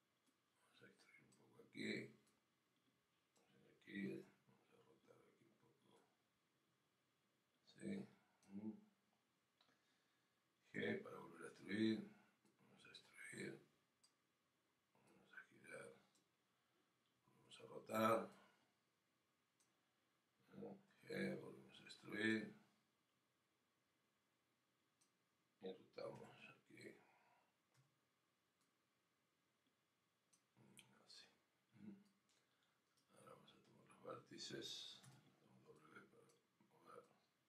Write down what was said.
Vamos a extraer un poco aquí. Aquí. Vamos a rotar aquí un poco. Sí. G para volver a extruir. Vamos a extruir. Vamos a girar. Vamos a rotar. G, volvemos a extruir. Y rotamos aquí. Así. Ahora vamos a tomar los vértices. W para mover.